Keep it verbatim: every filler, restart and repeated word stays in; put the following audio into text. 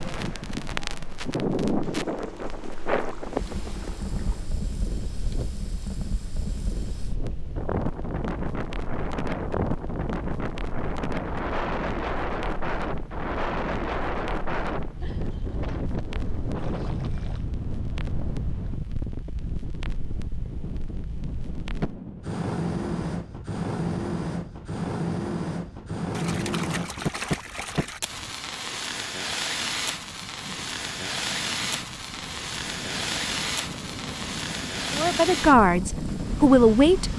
For the guards, who will await